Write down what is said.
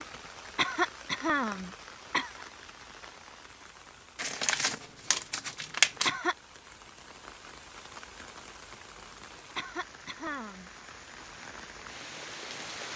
(no speech)